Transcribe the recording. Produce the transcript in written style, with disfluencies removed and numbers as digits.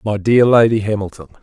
My dear Lady Hamilton,